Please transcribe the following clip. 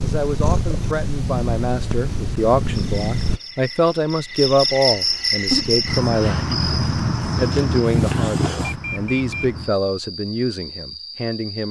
As I was often threatened by my master with the auction block, I felt I must give up all and escape for my life. I had been doing the hard work, and these big fellows had been using him, handing him